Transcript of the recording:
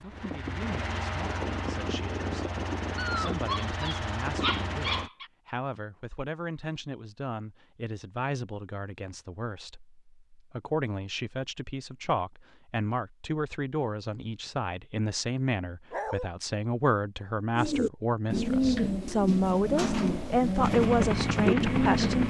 What can be doing at this moment? Said she to herself. Somebody intentionally masking the good. However, with whatever intention it was done, it is advisable to guard against the worst. Accordingly, she fetched a piece of chalk and marked 2 or 3 doors on each side in the same manner, without saying a word to her master or mistress. Some modest, and thought it was a strange question